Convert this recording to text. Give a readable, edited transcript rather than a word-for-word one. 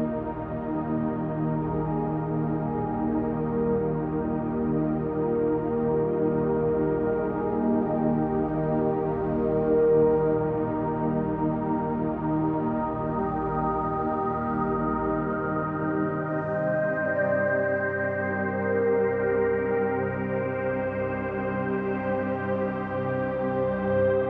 (no speech)